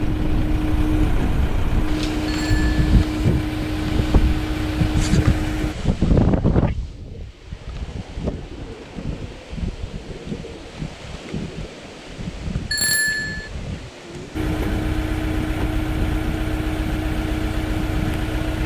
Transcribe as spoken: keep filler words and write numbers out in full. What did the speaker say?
(no speech)